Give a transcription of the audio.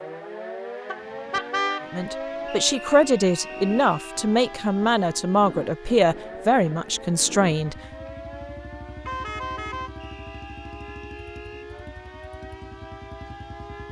But she credited enough to make her manner to Margaret appear very much constrained.